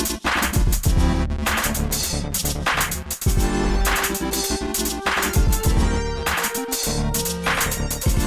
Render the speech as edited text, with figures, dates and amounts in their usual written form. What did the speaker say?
(no speech)